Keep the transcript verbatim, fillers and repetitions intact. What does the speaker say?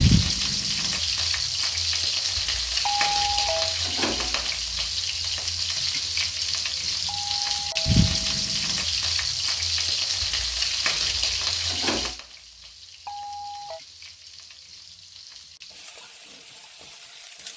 (no speech)